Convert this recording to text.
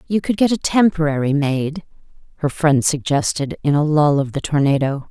"You could get a temporary maid," her friend suggested in a lull of the tornado.